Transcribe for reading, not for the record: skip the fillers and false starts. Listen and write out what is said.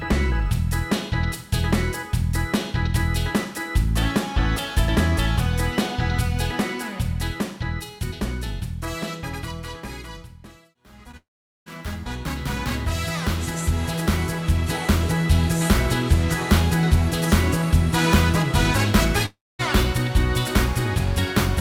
(no speech)